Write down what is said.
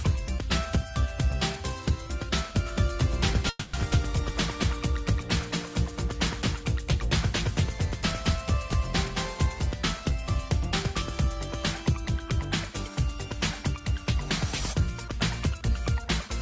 (no speech)